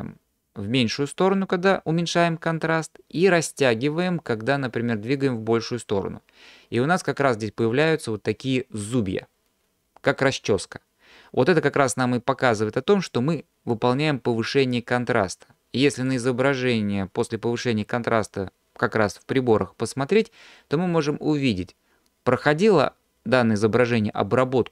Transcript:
в меньшую сторону, когда уменьшаем контраст, и растягиваем, когда, например, двигаем в большую сторону. И у нас как раз здесь появляются вот такие зубья, как расческа. Вот это как раз нам и показывает о том, что мы выполняем повышение контраста. И если на изображение после повышения контраста как раз в приборах посмотреть, то мы можем увидеть, проходило данное изображение обработку